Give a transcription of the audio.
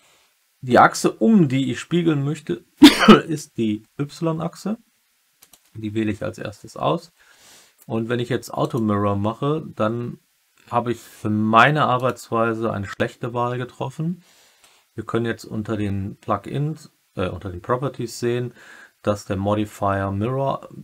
Die Achse, um die ich spiegeln möchte, ist die Y-Achse. Die wähle ich als erstes aus. Und wenn ich jetzt Auto-Mirror mache, dann habe ich für meine Arbeitsweise eine schlechte Wahl getroffen. Wir können jetzt unter den Plugins, unter den Properties sehen, dass der Modifier Mirror